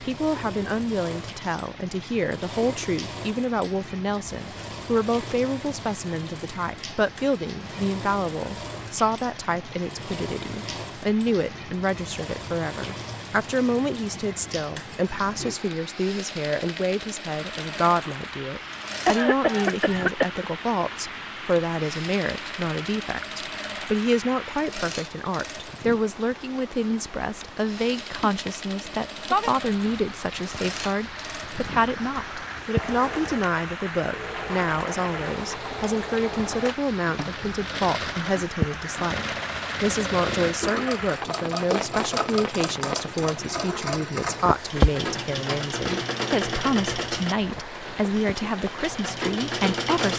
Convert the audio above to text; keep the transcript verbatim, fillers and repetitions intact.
People have been unwilling to tell and to hear the whole truth even about Wolfe and Nelson, who were both favorable specimens of the type. But Fielding, the infallible, saw that type in its quiddity, and knew it and registered it forever. After a moment he stood still, and passed his fingers through his hair and waved his head as a god might do it. I do not mean that he has ethical faults, for that is a merit, not a defect. But he is not quite perfect in art. There was lurking within his breast a vague consciousness that the father needed such a safeguard, but had it not. But it cannot be denied that the book, now as always, has incurred a considerable amount of hinted fault and hesitated dislike. Missus Mountjoy certainly looked as though no special communication as to Florence's future movements ought to be made to Harry Annesley. He has promised to-night, as we are to have the Christmas tree, and ever